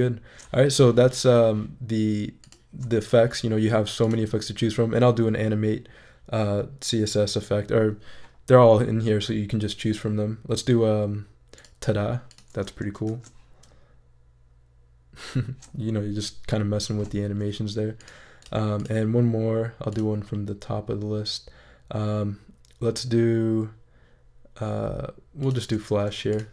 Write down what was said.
Good. All right, so that's the effects. You have so many effects to choose from, and I'll do an animate CSS effect, or they're all in here, so you can just choose from them. Let's do ta-da. That's pretty cool. You're just kind of messing with the animations there. And one more, I'll do one from the top of the list. Let's do we'll just do flash here.